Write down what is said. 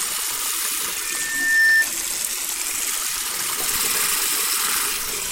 (no speech)